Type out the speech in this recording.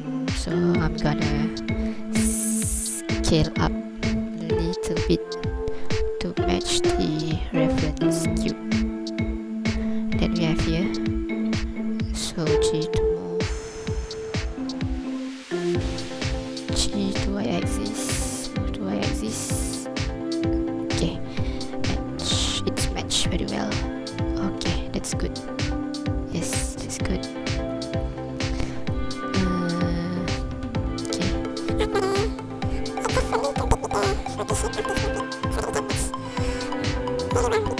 So I'm gonna scale up a little bit to match the reference cube that we have here. So G to move, G to y-axis, move to y-axis. Okay, match, it's matched very well. Okay, that's good. Yes, that's good. Okay.